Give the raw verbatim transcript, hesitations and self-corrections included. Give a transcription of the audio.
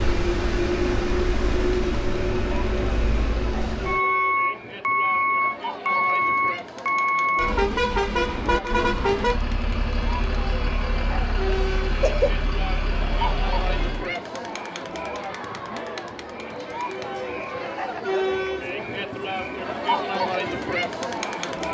Get the left, get the left, right, the press.